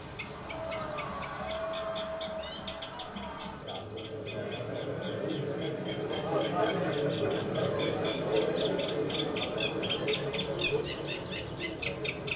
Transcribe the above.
(no speech)